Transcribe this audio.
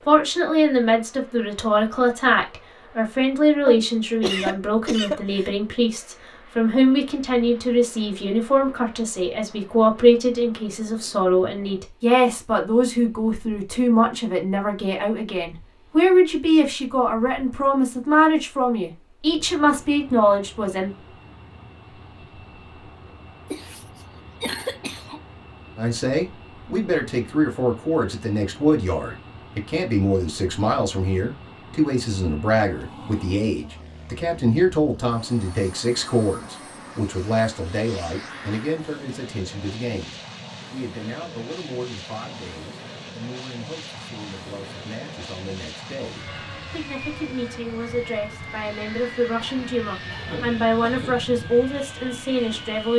Fortunately, in the midst of the rhetorical attack, our friendly relations remained unbroken with the neighbouring priests, from whom we continued to receive uniform courtesy as we cooperated in cases of sorrow and need. Yes, but those who go through too much of it never get out again. Where would you be if she got a written promise of marriage from you? Each, it must be acknowledged, was in. I say, we'd better take 3 or 4 quarts at the next wood yard. It can't be more than 6 miles from here. 2 aces and a bragger, with the age. The captain here told Thompson to take 6 quarts, which would last till daylight, and again turned his attention to the game. We had been out a little more than 5 days, and we were in hopes of seeing the blows of matches on the next day. A significant meeting was addressed by a member of the Russian Duma and by one of Russia's oldest and sanest revolutionaries.